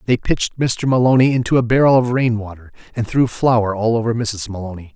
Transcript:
They pitched Mr. Maloney into a barrel of rainwater and threw flour all over Mrs. Maloney.